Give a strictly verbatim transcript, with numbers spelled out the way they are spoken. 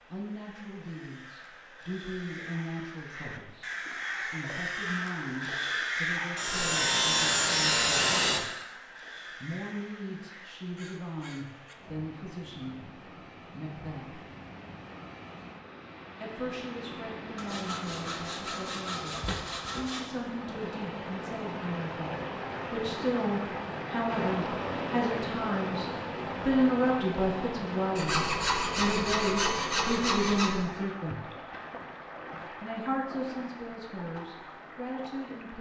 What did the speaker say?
Unnatural deeds do breed unnatural troubles. Infected minds hitherto closed with the spiritual. More needs she the divine than the physician, Macbeth. At first she was fretful and melancholy, but she felt lighter. Then she sunk into a deep and sad-feeling thought, which still, however, has at times been interrupted by fits of writing, and of late these have again been frequent. In a heart so sensible as hers, gratitude and